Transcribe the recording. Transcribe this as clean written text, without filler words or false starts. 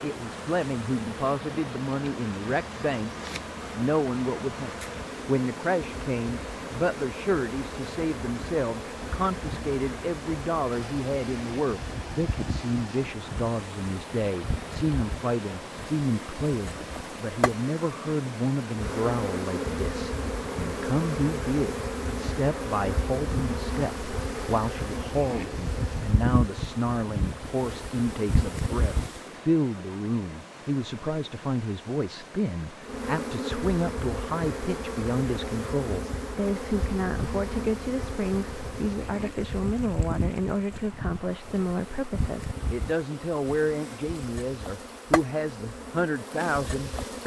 It was Fleming who deposited the money in the wrecked bank, knowing what would happen. When the crash came, Butler's sureties, to save themselves, confiscated every dollar he had in the world. Vic had seen vicious dogs in his day, seen them fighting, seen them playing, but he had never heard one of them growl like this. And come he did, step by halting step, while she was hauling him, and now the snarling, hoarse intakes of breath filled the room. He was surprised to find his voice thin, apt to swing up to a high pitch beyond his control. Those who cannot afford to go to the springs use artificial mineral water in order to accomplish similar purposes. It doesn't tell where Aunt Jamie is or who has the 100,000.